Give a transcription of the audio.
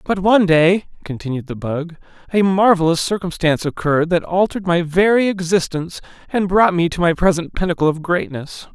But one day, continued the bug, a marvelous circumstance occurred that altered my very existence and brought me to my present pinnacle of greatness.